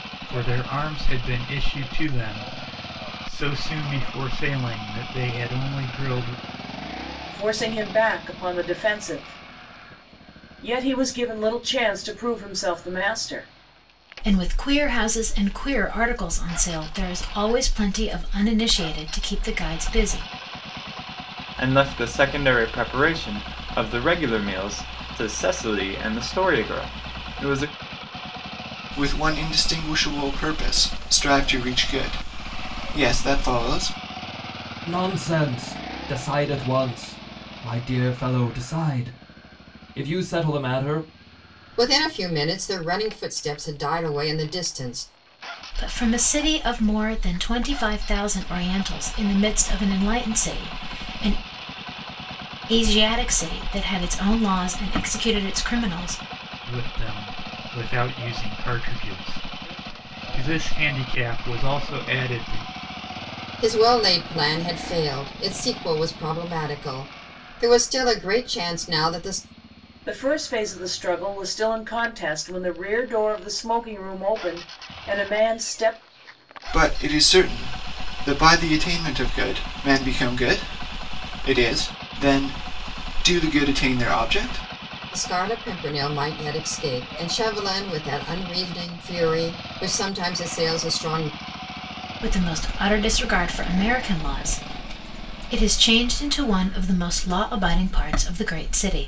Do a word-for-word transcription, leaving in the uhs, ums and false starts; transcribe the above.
for their arms had been issued to them so soon before sailing that they had only drilled, forcing him back upon the defensive. Yet he was given little chance to prove himself the master. And with queer houses and queer articles on sale, there is always plenty of uninitiated to keep the guides busy. And left the secondary preparation of the regular meals to Cecily and the story girl. It was a with one indistinguishable purpose, strive to reach good. Yes, that follows. Nonsense! Decide at once. My dear fellow, decide. If you settle the matter... Within a few minutes, their running footsteps had died away in the distance. But from a city of more than twenty-five thousand Orientals in the midst of an enlightened city, an Asiatic city that had its own laws and executed its criminals with them without using cartridges. To this handicap was also added the... His well-laid plan had failed. Its sequel was problematical. There was still a great chance now that the... The first phase of the struggle was still in contest when the rear door of the smoking room opened and a man stepped... But it is certain that by the attainment of good, men become good? It is. Then, do the good attain their object? The Scarlet Pimpernel might yet escape, and Chauvelin, with that unreasoning fury which sometimes assails a strong... With the most utter disregard for American laws, it has changed into one of the most law-abiding parts of the great city.